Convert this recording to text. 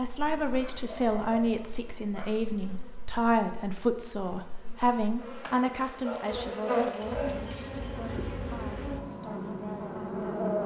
Maslova reached Husil only at 6 in the evening, tired and footsore, having, unaccustomed as she was to walking, got into a car and stopped right by the gate.